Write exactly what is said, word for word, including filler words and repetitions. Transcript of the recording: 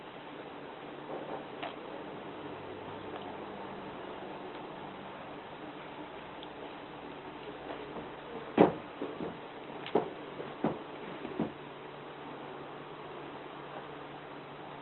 (no speech)